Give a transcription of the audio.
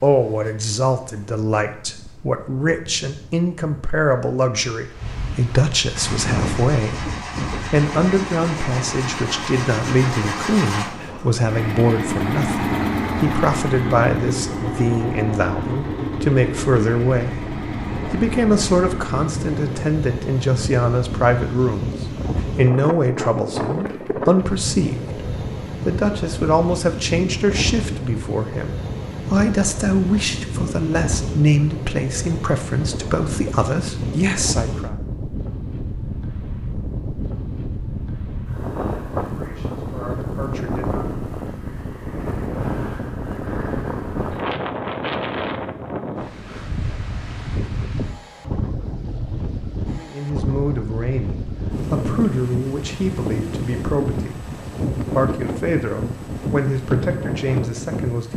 Oh, what exalted delight! What rich and incomparable luxury! A duchess was halfway. An underground passage which did not lead to the queen was having board for nothing. He profited by this thing and thou to make further way. He became a sort of constant attendant in Josiana's private rooms, in no way troublesome, unperceived. The duchess would almost have changed her shift before him. Why dost thou wish for the last named place in preference to both the others? Yes, I cried. Preparations for our departure did not. In his mood of reigning, a prudery which he believed to be probity. Barkilphedro, when his protector James II was